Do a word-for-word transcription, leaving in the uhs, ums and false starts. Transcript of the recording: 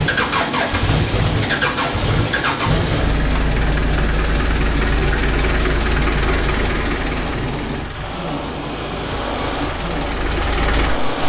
(no speech)